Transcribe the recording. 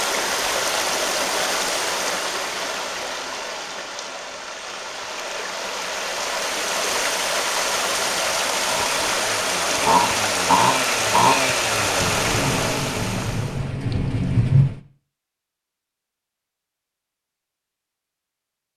(no speech)